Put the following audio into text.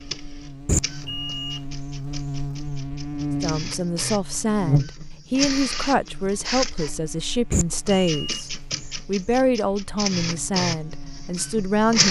Stumps and the soft sand, he and his crutch were as helpless as a ship in stays. We buried old Tom in the sand and stood round him